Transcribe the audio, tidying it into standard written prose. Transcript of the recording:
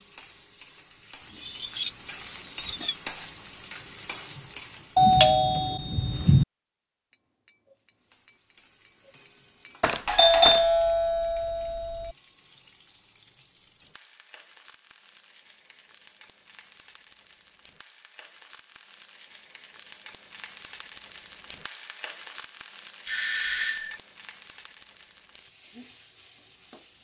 (no speech)